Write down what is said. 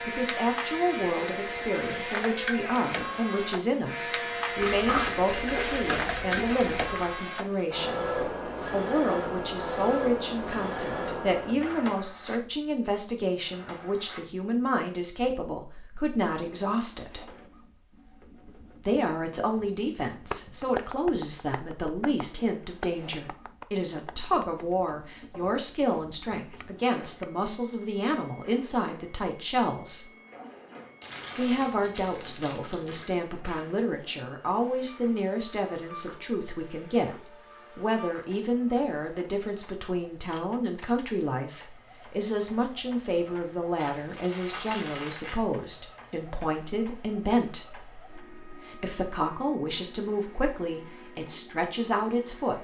But this actual world of experience in which we are and which is in us remains both the material and the limits of our consideration. A world which is so rich in content that even the most searching investigation of which the human mind is capable could not exhaust it. They are its only defense, so it closes them at the least hint of danger. It is a tug of war, your skill and strength against the muscles of the animal inside the tight shells. We have our doubts, though, from the stamp upon literature, always the nearest evidence of truth we can get, whether even there the difference between town and country life is as much in favor of the latter as is generally supposed, and pointed and bent. If the cockle wishes to move quickly, it stretches out its foot